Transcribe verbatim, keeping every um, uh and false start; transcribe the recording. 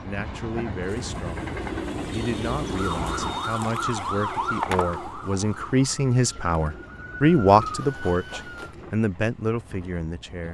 naturally very strong. He did not realize how much his work at the oar was increasing his power. Bree walked to the porch and the bent little figure in the chair.